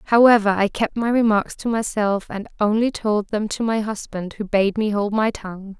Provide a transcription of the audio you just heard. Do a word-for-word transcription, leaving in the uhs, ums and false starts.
However, I kept my remarks to myself and only told them to my husband, who bade me hold my tongue.